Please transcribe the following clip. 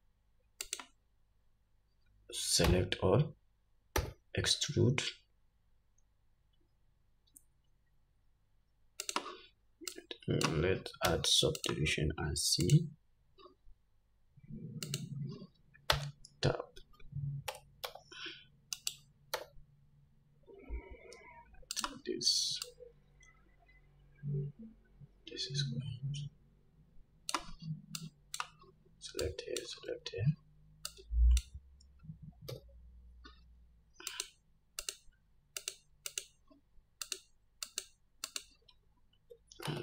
select all, extrude, let's add subdivision and see, tab, this is going, select here,